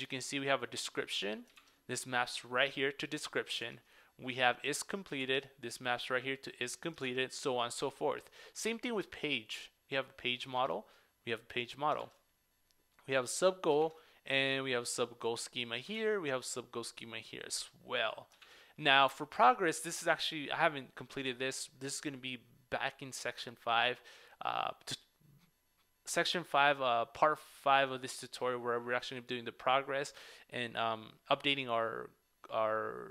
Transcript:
you can see we have a description. This maps right here to description. We have is completed. This maps right here to is completed, so on and so forth. Same thing with page. We have a page model. We have a page model. We have a sub goal, and we have a sub goal schema here. We have a sub goal schema here as well. Now for progress, this is actually, I haven't completed this. This is going to be back in section 5. Section 5, part 5 of this tutorial, where we're actually doing the progress and updating our